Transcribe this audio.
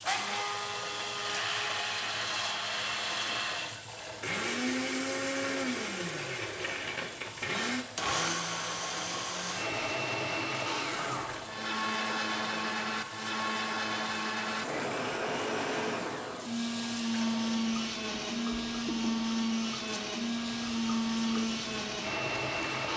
(no speech)